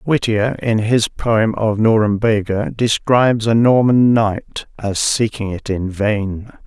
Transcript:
Whittier, in his poem of Norumbega, describes a Norman knight as seeking it in vain.